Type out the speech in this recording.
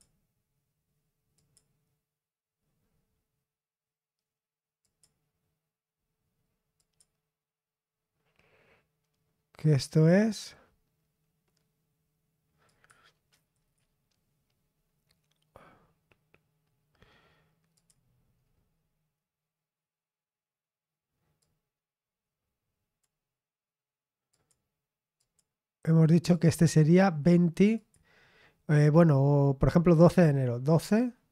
Que esto es hemos dicho que este sería 20, bueno, por ejemplo 12 de enero, 12